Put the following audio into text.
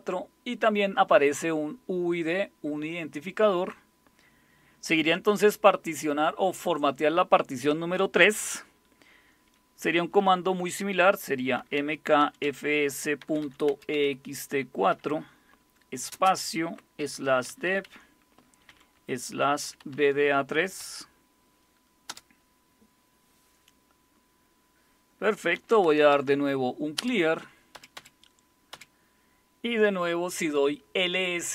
y también aparece un UID, un identificador. Seguiría entonces particionar o formatear la partición número 3. Sería un comando muy similar, sería mkfs.ext4 espacio /dev /bda3. Perfecto, voy a dar de nuevo un clear. Y de nuevo si doy ls